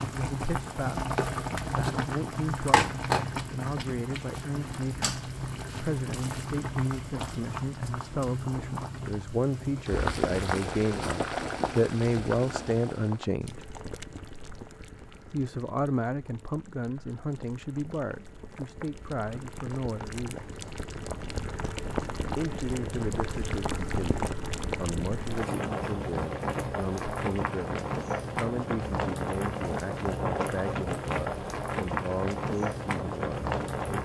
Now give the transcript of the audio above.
You can check that 1912 inaugurated by Ernest May, President of the State Community Commission and his fellow commissioners. There is one feature of the Idaho Game Act that may well stand unchanged. Use of automatic and pump guns in hunting should be barred, through state pride and for no other reason. Game shootings in the district will continue on the marshes of the Eastern Rim and on the Potomac River. Common decency claims to an accurate bagging of blood and long closed season blood.